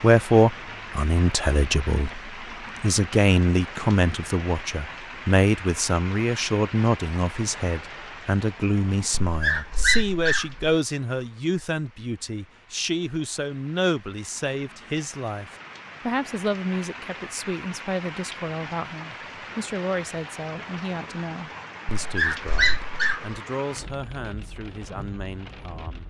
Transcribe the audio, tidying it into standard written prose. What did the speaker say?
wherefore unintelligible, is again the comment of the watcher, made with some reassured nodding of his head and a gloomy smile. See where she goes in her youth and beauty, she who so nobly saved his life. Perhaps his love of music kept it sweet in spite of the discord all about him. Mr. Lorry said so, and he ought to know. To his bride, and draws her hand through his unmaned arm.